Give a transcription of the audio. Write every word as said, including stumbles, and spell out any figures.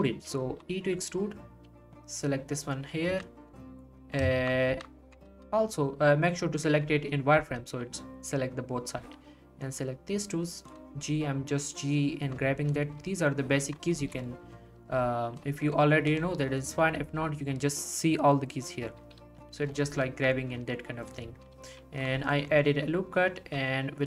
it. So E to extrude, select this one here. Uh, also uh, make sure to select it in wireframe, so it's select the both side, and select these two. G, I'm just G and grabbing that. These are the basic keys. You can uh, if you already know that is fine, if not you can just see all the keys here. So it's just like grabbing and that kind of thing. And I added a loop cut, and with